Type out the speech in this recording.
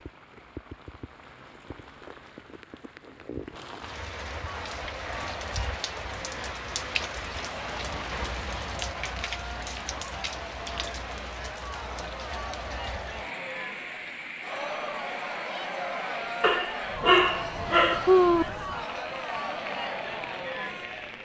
(no speech)